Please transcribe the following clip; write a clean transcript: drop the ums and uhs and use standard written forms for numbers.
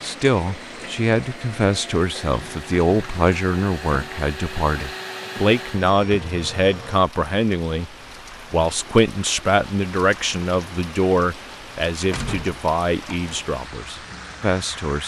Still, she had to confess to herself that the old pleasure in her work had departed. Blake nodded his head comprehendingly, whilst Quentin spat in the direction of the door as if to defy eavesdroppers. Confessed to herself